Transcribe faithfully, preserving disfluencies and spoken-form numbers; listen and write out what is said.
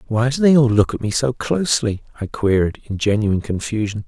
"Why do they all look at me so closely?" I queried in genuine confusion.